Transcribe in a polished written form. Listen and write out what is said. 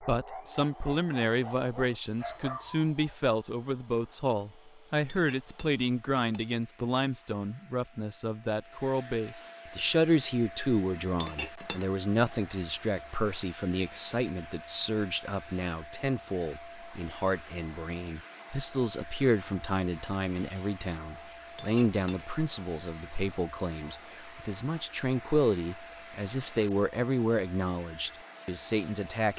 But some preliminary vibrations could soon be felt over the boat's hull. I heard its plating grind against the limestone roughness of that coral base. The shutters here too were drawn, and there was nothing to distract Percy from the excitement that surged up now tenfold in heart and brain. Pistols appeared from time to time in every town, laying down the principles of the papal claims with as much tranquillity as if they were everywhere acknowledged. Satan's attack